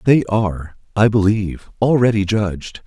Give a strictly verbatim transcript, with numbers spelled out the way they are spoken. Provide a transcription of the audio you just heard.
They are, I believe, already judged.